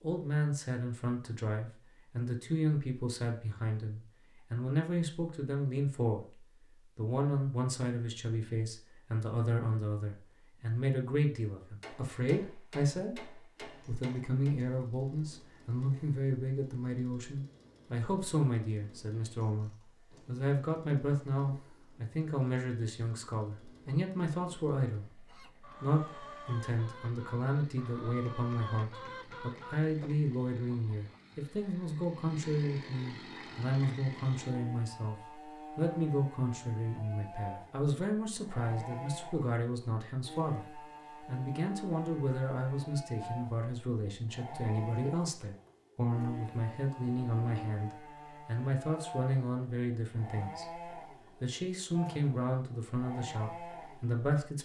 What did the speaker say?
Old man sat in front to drive, and the 2 young people sat behind him, and whenever he spoke to them, leaned forward, the one on one side of his chubby face and the other on the other, and made a great deal of him. "Afraid?" I said, with a becoming air of boldness, and looking very big at the mighty ocean. "I hope so, my dear," said Mr. Omer. "As I have got my breath now, I think I'll measure this young scholar." And yet my thoughts were idle, not intent on the calamity that weighed upon my heart, but idly loitering here. If things must go contrary with me, and I must go contrary in myself, let me go contrary in my path. I was very much surprised that Mr. Bugatti was not Ham's father, and began to wonder whether I was mistaken about his relationship to anybody else there. Corner with my head leaning on my hand, and my thoughts running on very different things. The chaise soon came round to the front of the shop, and the baskets